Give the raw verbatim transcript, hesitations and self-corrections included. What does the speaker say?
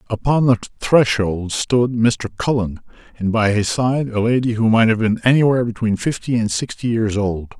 Upon the threshold stood Mister Cullen, and by his side a lady who might have been anywhere between fifty and sixty years old.